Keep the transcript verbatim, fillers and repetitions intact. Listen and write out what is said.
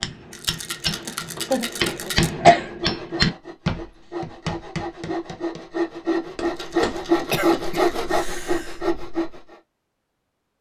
(no speech)